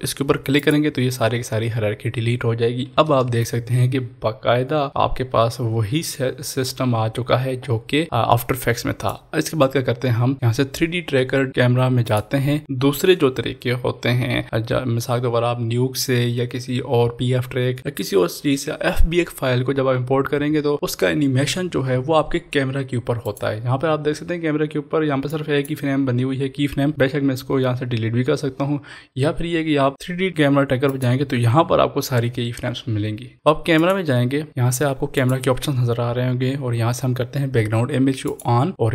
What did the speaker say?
इसके ऊपर क्लिक करेंगे तो ये सारी की सारी हायरार्की डिलीट हो जाएगी। अब आप देख सकते हैं कि बाकायदा आपके पास वही सिस्टम आ चुका है जो कि आफ्टर इफेक्ट्स में था। इसके बाद क्या करते हैं, हम यहाँ से 3D ट्रैकर कैमरा में जाते हैं। दूसरे जो तरीके होते हैं, मिसाल के तौर आप न्यूक से या किसी और PF ट्रैक या किसी और चीज से FBX फाइल को जब आप इंपोर्ट करेंगे तो उसका एनिमेशन जो है वो आपके कैमरा के ऊपर होता है। यहाँ पे आप देख सकते हैं कैमरा के ऊपर यहाँ पे सिर्फ एक ही फ्रेम बनी हुई है, की फ्रेम। बेशक मैं इसको यहाँ से डिलीट भी कर सकता हूँ, या फिर ये कि आप 3D कैमरा ट्रैकर पे जाएंगे तो यहाँ पर आपको सारी की फ्रेम्स मिलेंगी। अब कैमरा में जाएंगे, यहाँ से आपको कैमरा के ऑप्शन नजर आ रहे होंगे और यहाँ से हम करते हैं बैकग्राउंड इमेज ऑन और